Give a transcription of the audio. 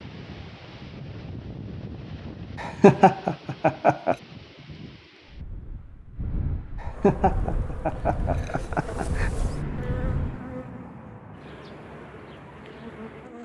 (no speech)